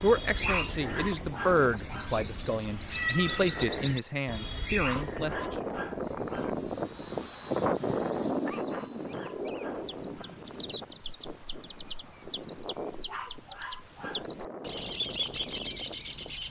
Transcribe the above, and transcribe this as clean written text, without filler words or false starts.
Your Excellency, it is the bird, replied the scullion, and he placed it in his hand, fearing lest it should...